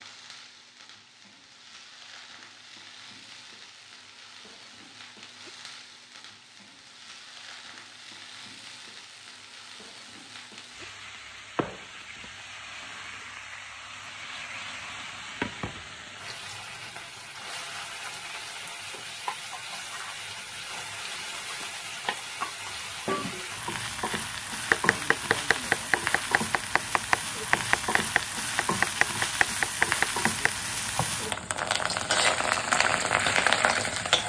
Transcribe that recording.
(no speech)